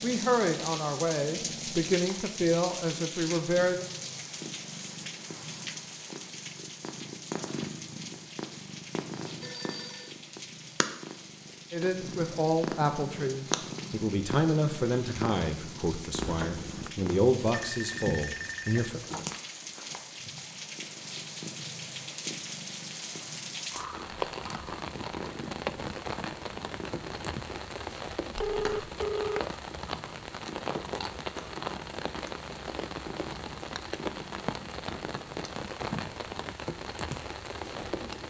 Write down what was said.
We hurried on our way, beginning to feel as if we were laden with old apple trees. It will be time enough for them to hive, quoth the squire, when the old box is full, and your